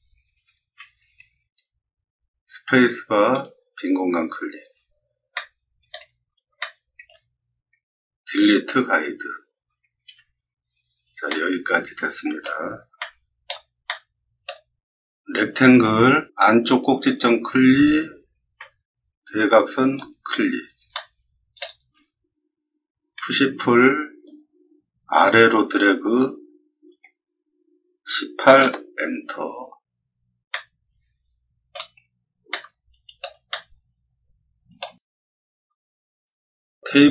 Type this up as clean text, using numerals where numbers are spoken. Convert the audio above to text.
스페이스바, 빈 공간 클릭, 딜리트 가이드. 자, 여기까지 됐습니다. 렉탱글 안쪽 꼭지점 클릭, 대각선 클릭, 푸시풀 아래로 드래그 18 엔터. 테이블